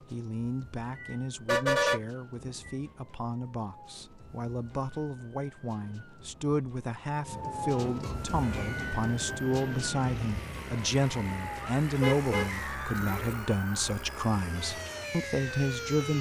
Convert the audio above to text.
He leaned back in his wooden chair with his feet upon a box, while a bottle of white wine stood with a half-filled tumbler upon a stool beside him. A gentleman and a nobleman could not have done such crimes. I think that it has driven